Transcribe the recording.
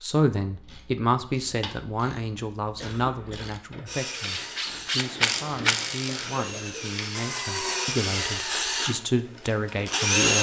So then, it must be said that one angel loves another with natural affection, insofar as he is one with whom nature, regulated, is to derogate from the order.